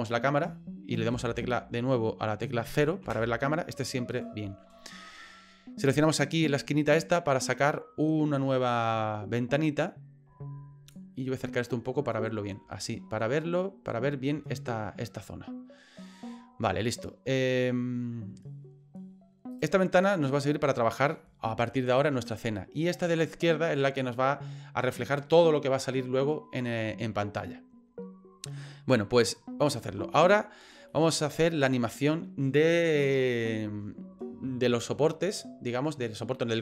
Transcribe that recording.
la cámara y le damos a la tecla de nuevo a la tecla 0 para ver la cámara, esté siempre bien. Seleccionamos aquí en la esquinita esta para sacar una nueva ventanita. Y yo voy a acercar esto un poco para verlo bien. Así, para ver bien esta zona. Vale, listo. Esta ventana nos va a servir para trabajar a partir de ahora en nuestra escena. Y esta de la izquierda es la que nos va a reflejar todo lo que va a salir luego en pantalla. Bueno, pues vamos a hacerlo. Ahora vamos a hacer la animación de los soportes, digamos, del soporte del